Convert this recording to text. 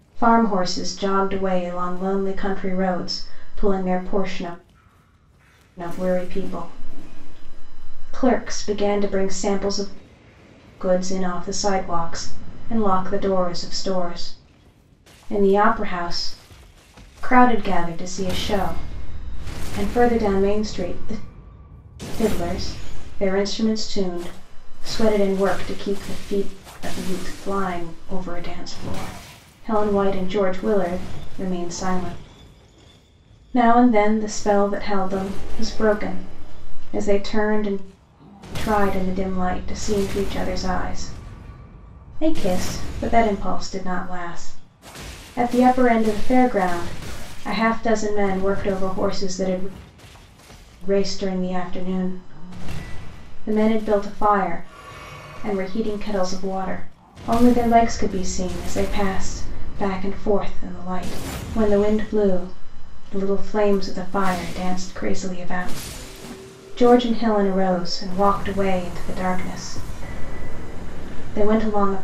Farm horses jogged away along lonely country roads, pulling their portion of weary people. Clerks began to bring samples of goods in off the sidewalks and lock the doors of stores. In the opera house, a crowd had gathered to see a show, and further down Main Street, the fiddlers, their instruments tuned, sweated and worked to keep the feet of the youth flying over a dance floor. Helen White and George Willard remained silent. Now and then the spell that held them was broken, as they turned and tried in the dim light to see into each other's eyes. They kissed, but that impulse did not last. At the upper end of the fairground, a half-dozen men worked over horses that had raced during the afternoon. The men had built a fire and were heating kettles of water. Only their legs could be seen as they passed back and forth in the light. When the wind blew, the little flames of the fire danced crazily about. George and Helen arose and walked away into the darkness. They went along a